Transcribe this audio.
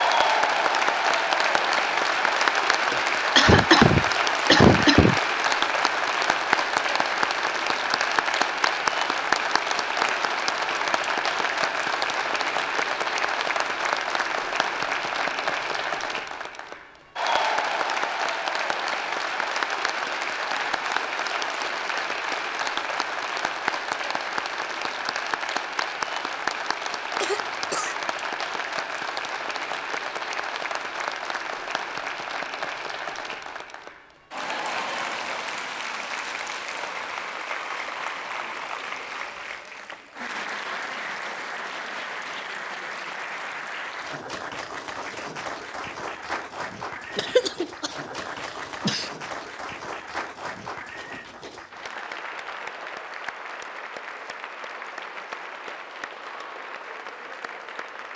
(no speech)